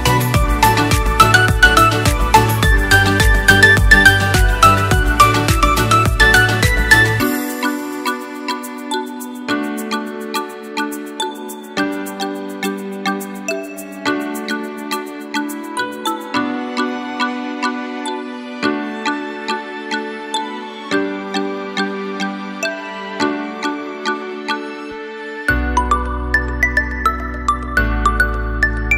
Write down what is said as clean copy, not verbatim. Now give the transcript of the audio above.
(no speech)